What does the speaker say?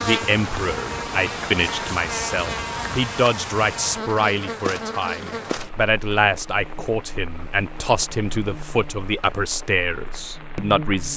The Emperor, I finished myself. He dodged right spryly for a time, but at last I caught him and tossed him to the foot of the upper stairs. Could not resist